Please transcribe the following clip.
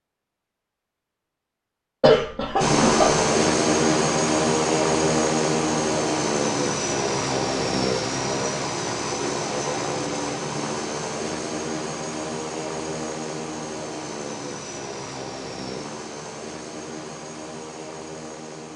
(no speech)